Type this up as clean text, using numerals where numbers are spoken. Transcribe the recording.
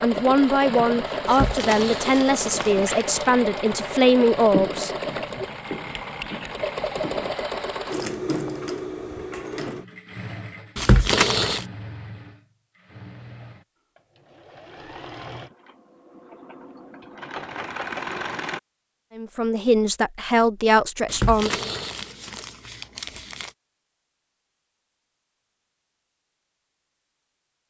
and one by one, after them, the 10 lesser spheres expanded into flaming orbs. From the hinge that held the outstretched arm.